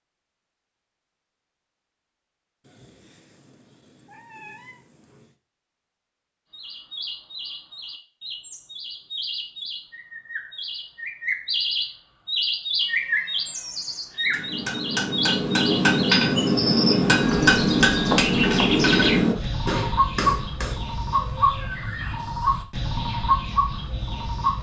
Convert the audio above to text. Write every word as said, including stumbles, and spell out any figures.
(no speech)